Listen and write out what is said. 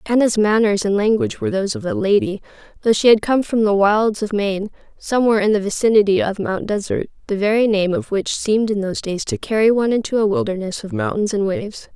and his manners and language were those of a lady. Though she had come from the wilds of Maine, somewhere in the vicinity of Mount Desert, the very name of which seemed in those days to carry one into a wilderness of mountains and waves.